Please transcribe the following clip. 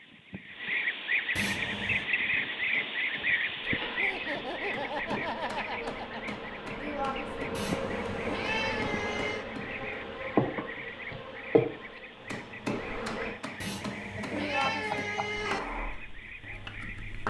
(no speech)